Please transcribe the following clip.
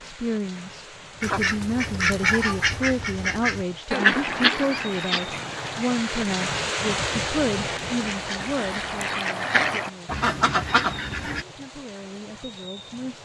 experience, which would be nothing but a hideous cruelty and outrage to be too closely about. One, perhaps, which he could, even if he would, temporarily at the world's mercy.